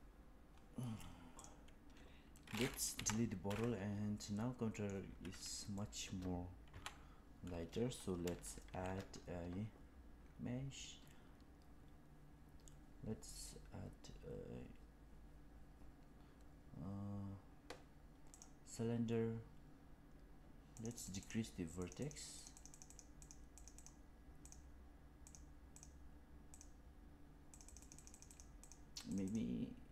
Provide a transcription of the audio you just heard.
Let's delete the bottle, and now counter is much more lighter, so let's add a mesh. Let's add a cylinder. Let's decrease the vertex. Maybe